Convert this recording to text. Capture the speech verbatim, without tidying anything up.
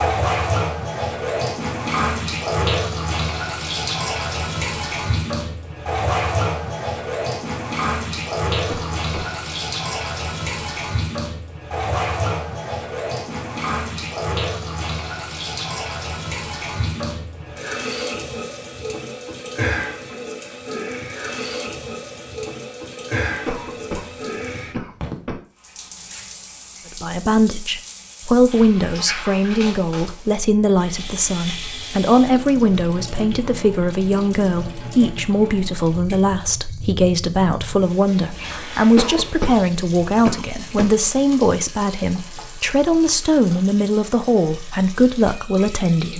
By a bandage. Twelve windows, framed in gold, let in the light of the sun, and on every window was painted the figure of a young girl, each more beautiful than the last. He gazed about, full of wonder, and was just preparing to walk out again, when the same voice bade him, "Tread on the stone in the middle of the hall, and good luck will attend you."